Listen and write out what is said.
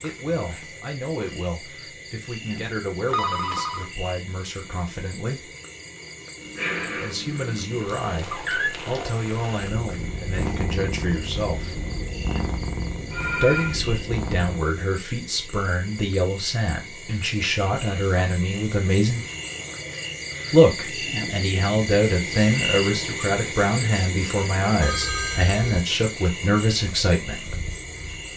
It will. I know it will. If we can get her to wear one of these, replied Mercer confidently. As human as you or I, I'll tell you all I know, and then you can judge for yourself. Darting swiftly downward, her feet spurned the yellow sand, and she shot at her enemy with amazing... Look! And he held out a thin, aristocratic brown hand before my eyes, a hand that shook with nervous excitement.